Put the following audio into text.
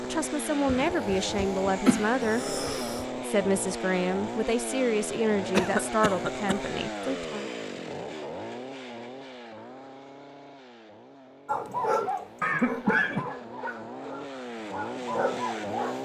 Rasmussen will never be ashamed to love his mother," said Mrs. Graham with a serious energy that startled the company.